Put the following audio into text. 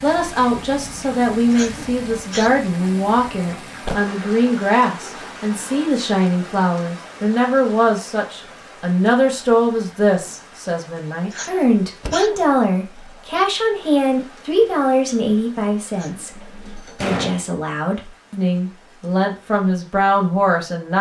Let us out just so that we may see this garden and walk in it on the green grass and see the shining flowers. There never was such another stove as this, says Midnight. Earned $1. Cash on hand $3.85. said Jess aloud. Lent from his brown horse and